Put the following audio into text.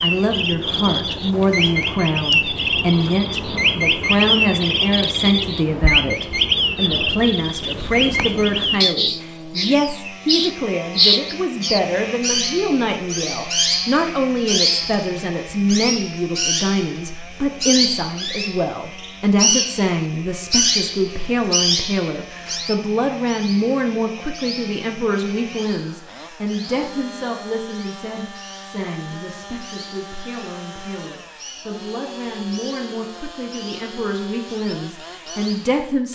I love your heart more than your crown, and yet the crown has an air of sanctity about it. And the playmaster praised the bird highly. Yes, he declared that it was better than the real nightingale, not only in its feathers and its many beautiful diamonds, but inside as well. And as it sang, the spectres grew paler and paler. The blood ran more and more quickly through the emperor's weak limbs, and Death himself listened and sang, the spectres grew paler and paler. The blood ran more and more quickly through the emperor's weak limbs, and Death himself